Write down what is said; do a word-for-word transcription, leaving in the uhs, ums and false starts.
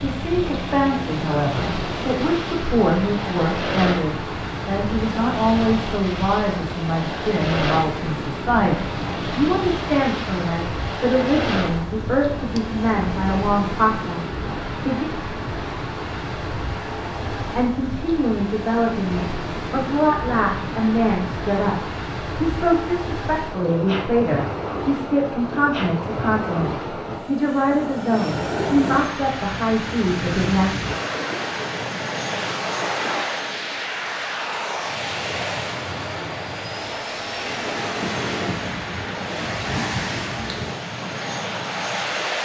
He seemed to fancy, however, that with the poor his work ended, as he was not always so wise as he might have been in Robinson's society. You understand, Ferdinand, that originally the earth was commanded by a long process, and continually developing it, until at last a man stood up. He spoke disrespectfully of the equator. He skipped from continent to continent. He derided the zone. He mocked up the high seas with his nets.